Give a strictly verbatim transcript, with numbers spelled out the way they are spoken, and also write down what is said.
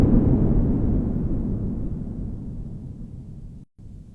(no speech)